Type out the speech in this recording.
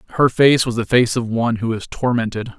Her face was the face of one who is tormented.